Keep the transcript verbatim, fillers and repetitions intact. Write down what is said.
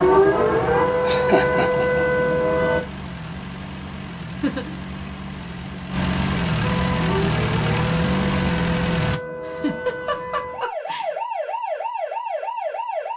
(no speech)